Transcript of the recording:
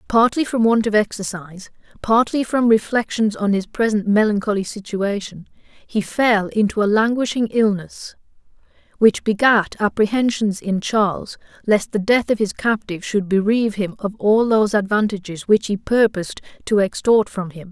partly from want of exercise, partly from reflections on his present melancholy situation, he fell into a languishing illness, which begat apprehensions in Charles lest the death of his captive should bereave him of all those advantages which he purposed to extort from him.